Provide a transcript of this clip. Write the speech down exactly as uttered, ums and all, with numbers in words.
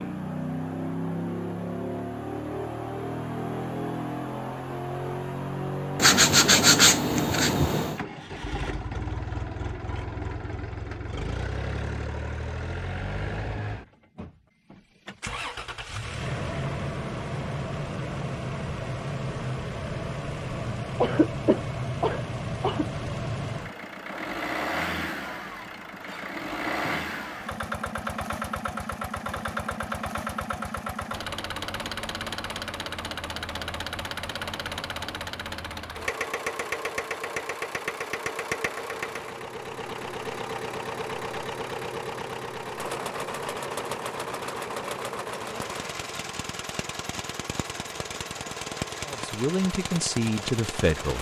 Willing to concede to the federal